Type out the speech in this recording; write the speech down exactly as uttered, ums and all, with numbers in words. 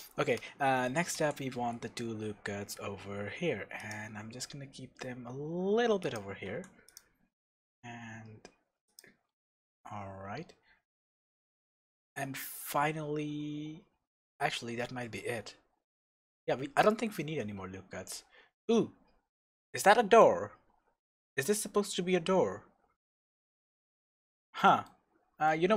Okay, uh, next up we want the two loop cuts over here, and I'm just gonna keep them a little bit over here. And all right, and finally, actually that might be it. Yeah, we, I don't think we need any more loop cuts. Ooh, is that a door? Is this supposed to be a door? Huh. Uh, you know